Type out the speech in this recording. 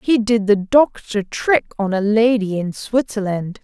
He did the doctor trick on a lady in Switzerland.